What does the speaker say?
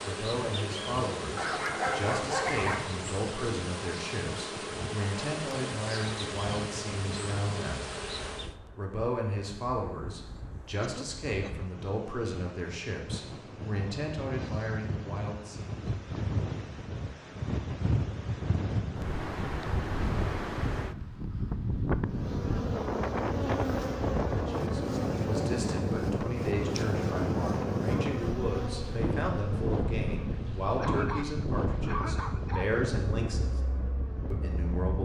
Pharaoh and his followers just escaped from the dull prison of their ships and were intent on admiring the wild scenes around them. Rabeau and his followers just escaped from the dull prison of their ships and were intent on admiring the wild scenes. Wild turkeys and partridges, bears and lynxes, innumerable